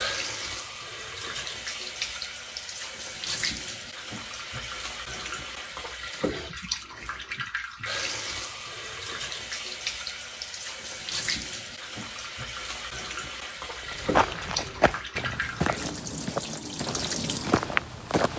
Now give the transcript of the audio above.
(no speech)